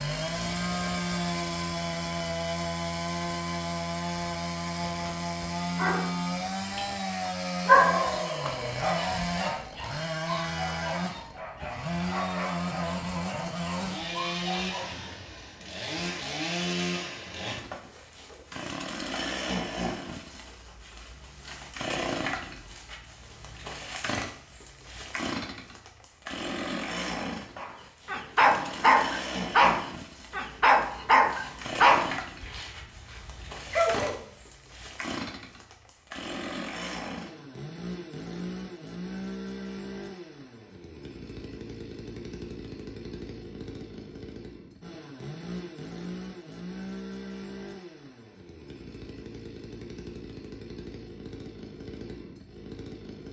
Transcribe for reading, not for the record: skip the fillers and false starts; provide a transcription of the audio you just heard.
(no speech)